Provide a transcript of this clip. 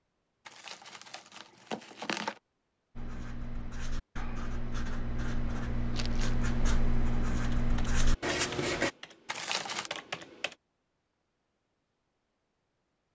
(no speech)